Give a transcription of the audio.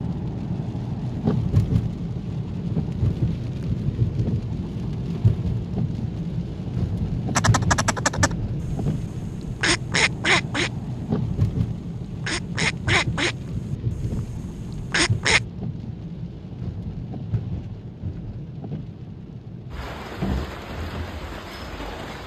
(no speech)